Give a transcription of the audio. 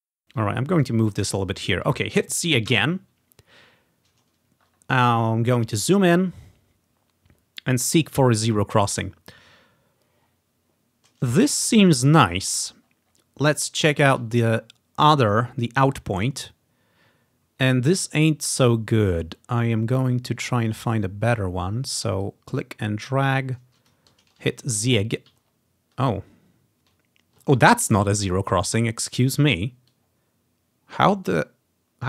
All right, I'm going to move this a little bit here. Okay, hit C again. I'm going to zoom in and seek for a zero crossing. This seems nice. Let's check out the out point. And this ain't so good. I am going to try and find a better one. So click and drag, hit Z again. Oh, that's not a zero crossing, excuse me. How